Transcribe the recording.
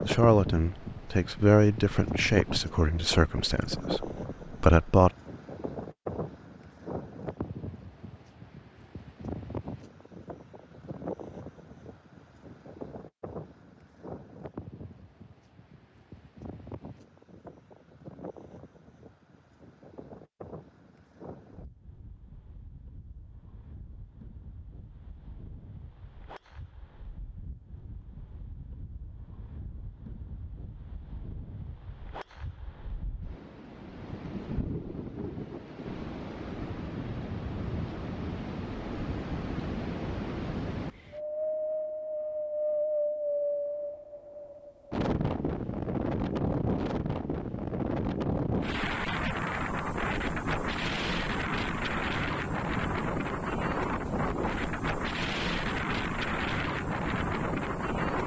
The charlatan takes very different shapes according to circumstances, but at bottom